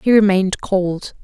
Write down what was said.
He remained cold.